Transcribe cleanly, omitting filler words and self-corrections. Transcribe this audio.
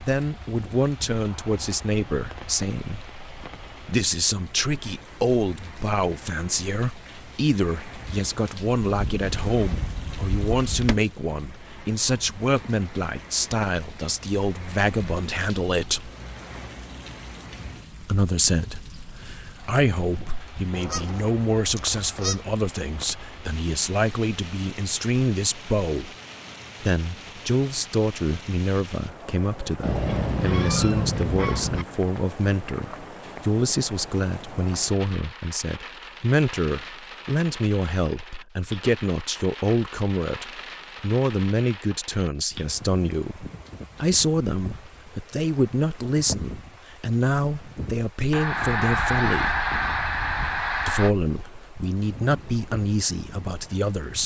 Then would one turn towards his neighbor, saying, "This is some tricky old bow fancier. Either he has got one like it at home, or he wants to make one. In such workmanlike style does the old vagabond handle it." Another said, "I hope he may be no more successful in other things than he is likely to be in stringing this bow." Then Jove's daughter Minerva came up to them, having assumed the voice and form of Mentor. Ulysses was glad when he saw her and said, "Mentor, lend me your help, and forget not your old comrade, nor the many good turns he has done you. I saw them, but they would not listen, and now they are paying for their folly. The fallen, we need not be uneasy about the others.